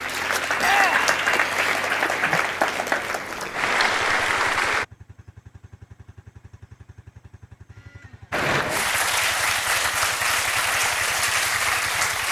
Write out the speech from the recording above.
(no speech)